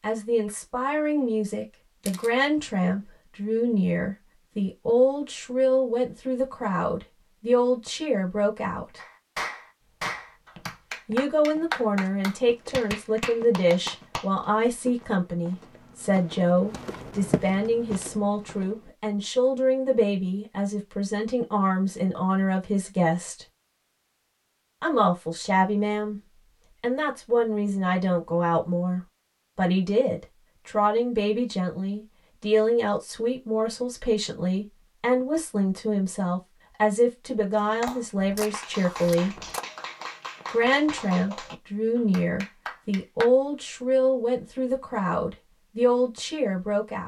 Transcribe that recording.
As the inspiring music, the grand tramp, drew near, the old shrill went through the crowd, the old cheer broke out. "You go in the corner and take turns licking the dish while I see company," said Joe, disbanding his small troop and shouldering the baby as if presenting arms in honor of his guest. "I'm awful shabby, ma'am, and that's one reason I don't go out more." But he did, trotting baby gently, dealing out sweet morsels patiently, and whistling to himself as if to beguile his labors cheerfully. Grand tramp drew near, the old shrill went through the crowd, the old cheer broke out.